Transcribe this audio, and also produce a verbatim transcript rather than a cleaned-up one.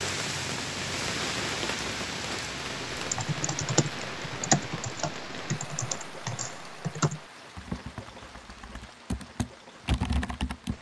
(no speech)